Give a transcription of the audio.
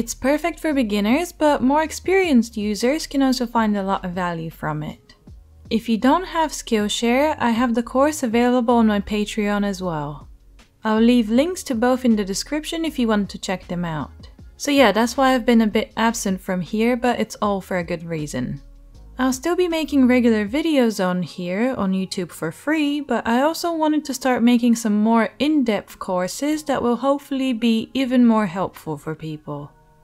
It's perfect for beginners, but more experienced users can also find a lot of value from it. If you don't have Skillshare, I have the course available on my Patreon as well. I'll leave links to both in the description if you want to check them out. So yeah, that's why I've been a bit absent from here, but it's all for a good reason. I'll still be making regular videos on here on YouTube for free, but I also wanted to start making some more in-depth courses that will hopefully be even more helpful for people.